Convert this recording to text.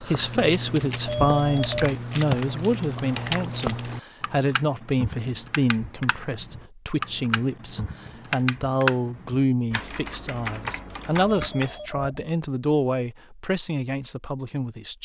His face, with its fine straight nose, would have been handsome had it not been for his thin, compressed, twitching lips and dull, gloomy, fixed eyes. Another smith tried to enter the doorway, pressing against the publican with his